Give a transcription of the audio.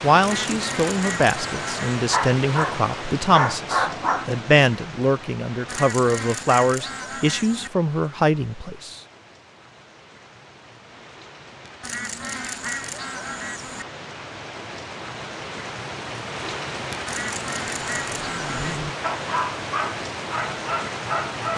While she is filling her baskets and distending her crop, the Thomasus, a bandit lurking under cover of the flowers, issues from her hiding place.